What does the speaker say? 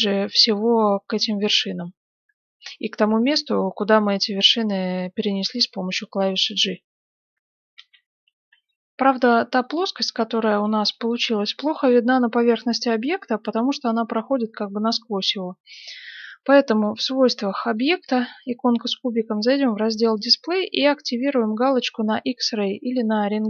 же всего к этим вершинам и к тому месту, куда мы эти вершины перенесли с помощью клавиши G. Правда, та плоскость, которая у нас получилась, плохо видна на поверхности объекта, потому что она проходит как бы насквозь его. Поэтому в свойствах объекта, иконка с кубиком, зайдем в раздел Display и активируем галочку на X-Ray или на рентген.